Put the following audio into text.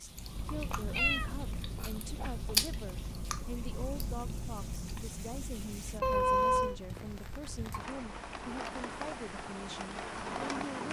killed their own cub and took out the liver, and the old dog fox, disguising himself as a messenger from the person to whom he had confided the mission, came here